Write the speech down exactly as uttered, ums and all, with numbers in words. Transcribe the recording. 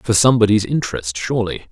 for somebody's interest, surely.